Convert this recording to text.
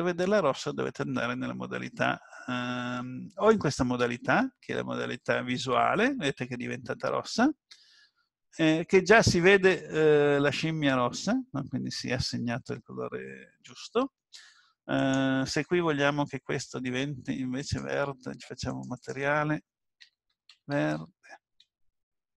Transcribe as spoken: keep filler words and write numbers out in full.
vederla rossa dovete andare nella modalità um, o in questa modalità, che è la modalità visuale, vedete che è diventata rossa, eh, che già si vede eh, la scimmia rossa, no? Quindi si è assegnato il colore giusto. Uh, se qui vogliamo che questo diventi invece verde, ci facciamo materiale verde,